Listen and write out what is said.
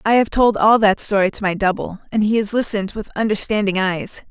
I have told all that story to my double, and he has listened with understanding eyes.